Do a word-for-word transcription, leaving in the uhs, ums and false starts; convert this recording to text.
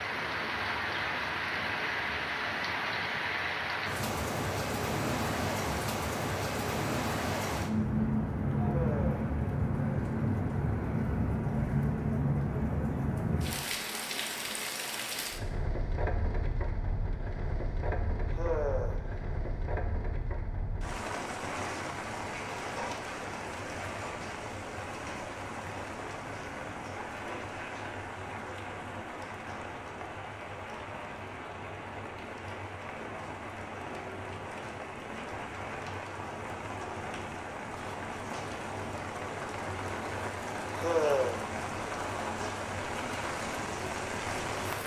(no speech)